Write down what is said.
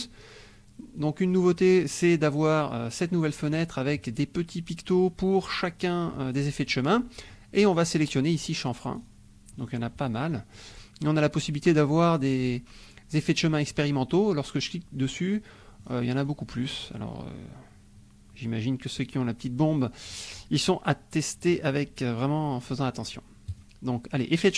Donc une nouveauté, c'est d'avoir cette nouvelle fenêtre avec des petits pictos pour chacun des effets de chemin. Et on va sélectionner ici chanfrein. Donc il y en a pas mal. Et on a la possibilité d'avoir des effets de chemin expérimentaux. Lorsque je clique dessus, il y en a beaucoup plus. Alors j'imagine que ceux qui ont la petite bombe, ils sont à tester avec vraiment en faisant attention. Donc allez, effet de